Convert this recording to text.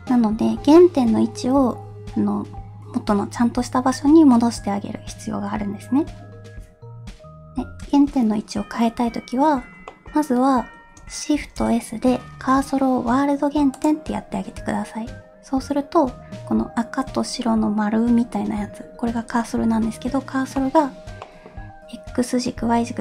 なので原点の位置を元のちゃんとした場所に戻してあげる必要があるんですね。で、原点の位置を変えたいときは、まずはシフト S でカーソルをワールド原点ってやってあげてください。そうすると、この赤と白の丸みたいなやつ、これがカーソルなんですけど、カーソルがX 軸、Y 軸